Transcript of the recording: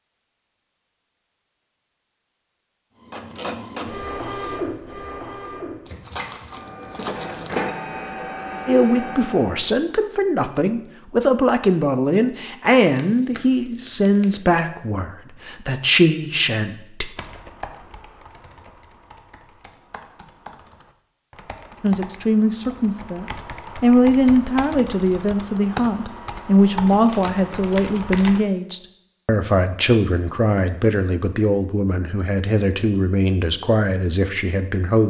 A week before, sent him for nothing, with a blacking bottle in, and he sends back word that she shan't. He was extremely circumspect, and related entirely to the events of the hunt in which Magua had so lately been engaged. The terrified children cried bitterly, but the old woman, who had hitherto remained as quiet as if she had been holy